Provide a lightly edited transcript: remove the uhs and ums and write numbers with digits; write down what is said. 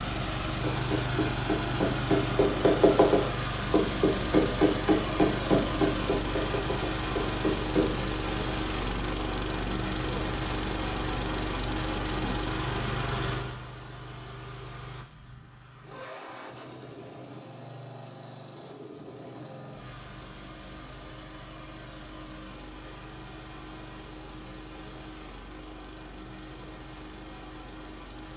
(no speech)